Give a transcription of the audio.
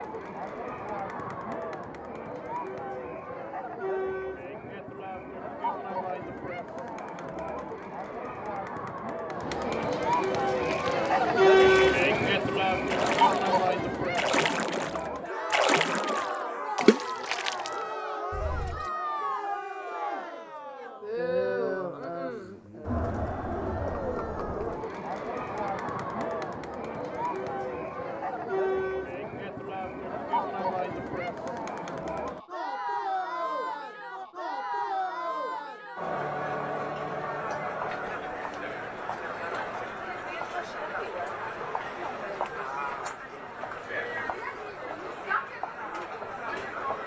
(no speech)